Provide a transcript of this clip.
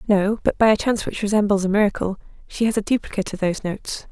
No, but by a chance which resembles a miracle, she has a duplicate of those notes.